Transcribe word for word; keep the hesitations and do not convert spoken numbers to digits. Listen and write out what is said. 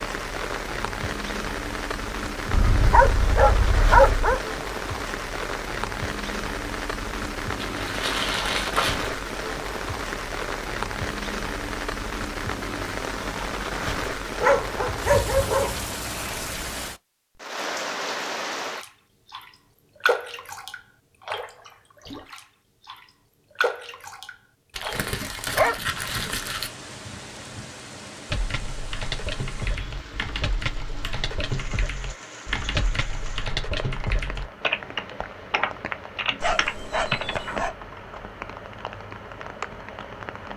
(no speech)